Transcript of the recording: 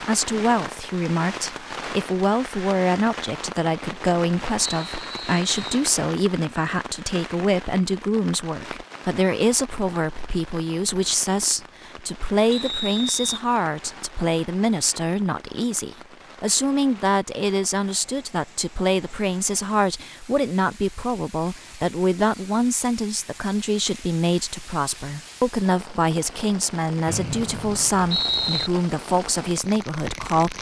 As to wealth, he remarked, if wealth were an object that I could go in quest of, I should do so even if I had to take a whip and do groom's work. But there is a proverb people use which says, to play the prince is hard, to play the minister not easy. Assuming that it is understood that to play the prince is hard, would it not be probable that with that one sentence the country should be made to prosper? Spoken of by his kinsmen as a dutiful son, and whom the folks of his neighborhood call